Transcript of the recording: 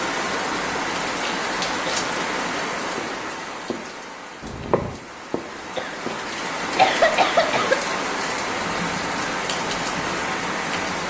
(no speech)